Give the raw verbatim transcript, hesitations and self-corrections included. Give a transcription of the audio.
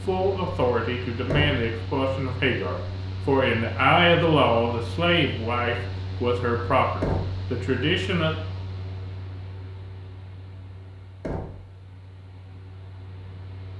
full authority to demand the expulsion of Hagar, for in the eye of the law, the slave wife was her property. The tradition of